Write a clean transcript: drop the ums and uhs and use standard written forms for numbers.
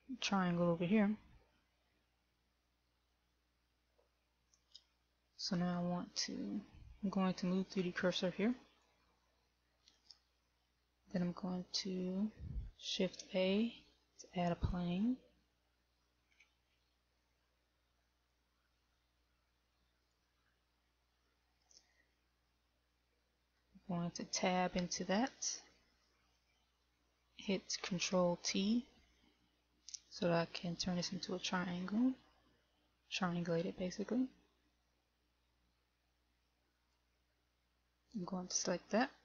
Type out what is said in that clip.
triangle over here. So now I'm going to move 3D cursor here. Then I'm going to Shift A to add a plane. I'm going to tab into that. Hit Control T so that I can turn this into a triangle. Triangulate it basically. I'm going to select that